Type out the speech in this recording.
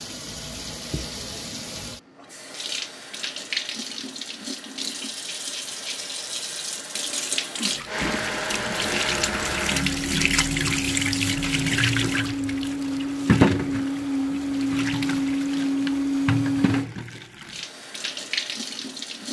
(no speech)